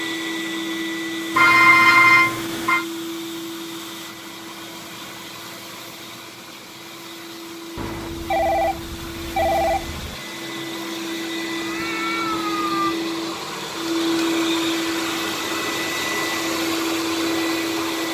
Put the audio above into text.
(no speech)